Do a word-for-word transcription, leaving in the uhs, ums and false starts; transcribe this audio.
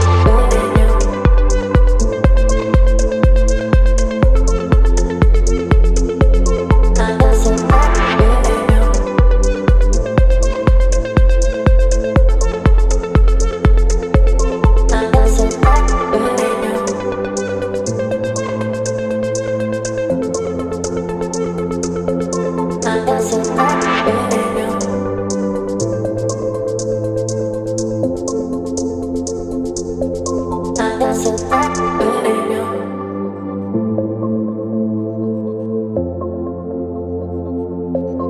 (no speech)